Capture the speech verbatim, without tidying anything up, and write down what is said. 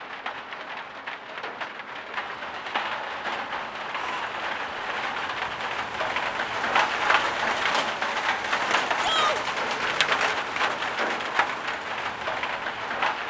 (no speech)